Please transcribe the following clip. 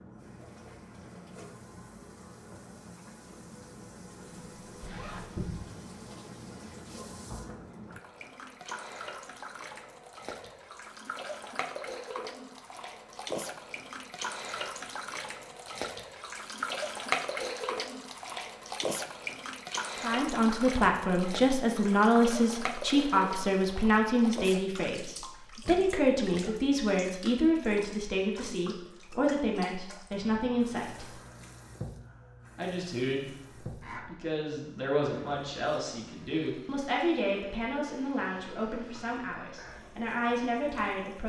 Climbed onto the platform just as the Nautilus's chief officer was pronouncing his daily phrase. It then occurred to me that these words either referred to the state of the sea, or that they meant there's nothing in sight. I just hooted, because there wasn't much else he could do. Almost every day, the panels in the lounge were open for some hours, and our eyes never tired of